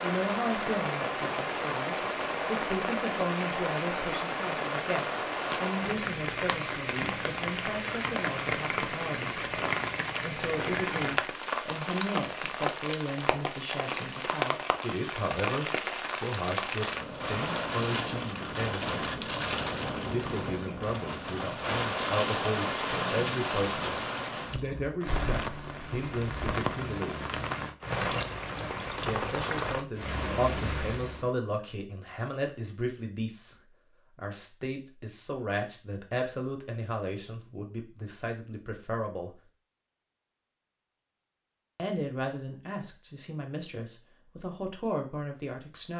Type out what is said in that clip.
You know how I feel when it's different, too. This business of going into another person's house as a guest and inducing their servants to leave is an infraction of the laws of hospitality. And so it was agreed, and Henriette successfully lent Mrs. Shadsman the couch. It is, however, so hard to obtain or achieve anything. Difficulties and problems without end are opposed to all departments, and at every step, hindrances accumulate. The essential content of the famous soliloquy in Hamlet is briefly this: our state is so wretched that absolute annihilation would be decidedly preferable. Landed rather than asked to see my mistress, with a hauteur born of the Arctic snow.